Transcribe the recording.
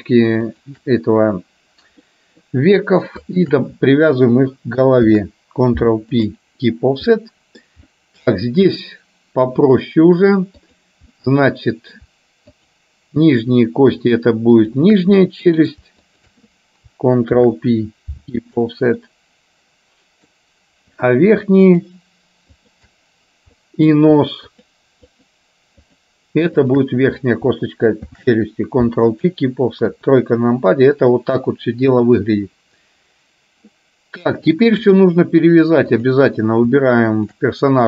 этого веков и привязываем их к голове. Ctrl-P, Keep Offset. Так, здесь попроще уже. Значит, нижние кости, это будет нижняя челюсть. Ctrl-P, Keep Offset. А верхние и нос, это будет верхняя косточка челюсти. Ctrl-P, Keep Offset. Тройка на нампаде. Это вот так вот все дело выглядит. Так, теперь все нужно перевязать обязательно. Убираем персонажа.